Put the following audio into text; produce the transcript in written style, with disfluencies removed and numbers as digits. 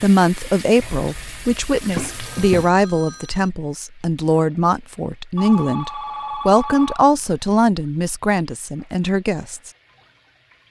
the month of April, which witnessed the arrival of the Temples and Lord Montfort in England, welcomed also to London Miss Grandison and her guests.